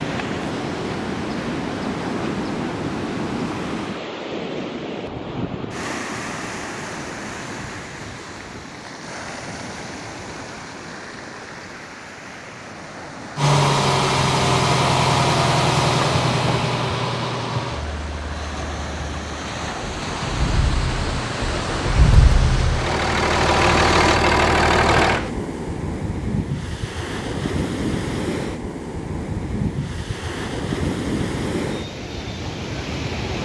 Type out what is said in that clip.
(no speech)